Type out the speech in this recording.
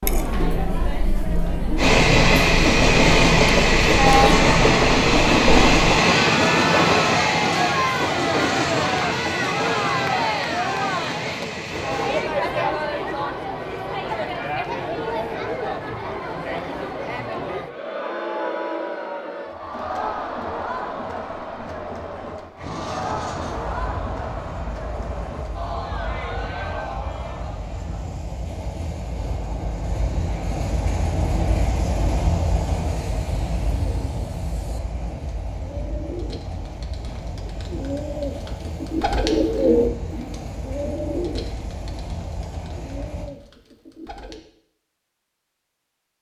(no speech)